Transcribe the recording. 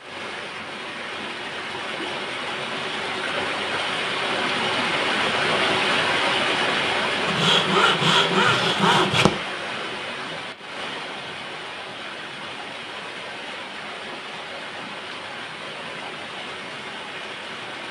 (no speech)